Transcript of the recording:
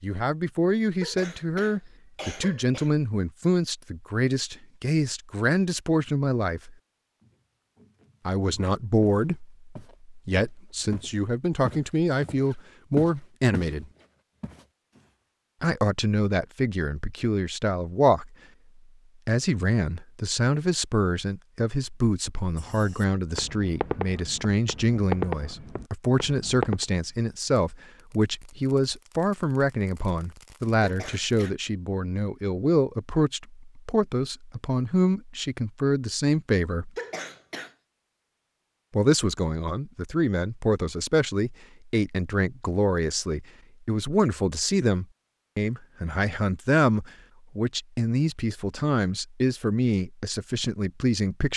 "You have before you," he said to her, "the two gentlemen who influenced the greatest, gayest, grandest portion of my life." I was not bored, yet since you have been talking to me, I feel more animated. I ought to know that figure and peculiar style of walk. As he ran, the sound of his spurs and of his boots upon the hard ground of the street made a strange jingling noise, a fortunate circumstance in itself, which he was far from reckoning upon. The latter, to show that she bore no ill will, approached Porthos, upon whom she conferred the same favor. While this was going on, the three men, Porthos especially, ate and drank gloriously. It was wonderful to see them, and I hunt them, which in these peaceful times is for me a sufficiently pleasing picture